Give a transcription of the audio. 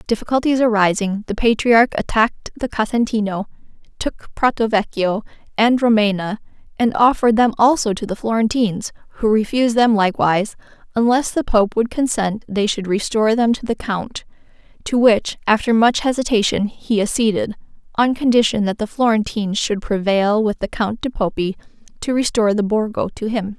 difficulties arising, the Patriarch attacked the Casentino, took Pratovecchio and Romena, and offered them also to the Florentines, who refused them likewise, unless the Pope would consent they should restore them to the Count, to which, after much hesitation, he acceded, on condition that the Florentines should prevail with the Count de' Poppi to restore the Borgo to him.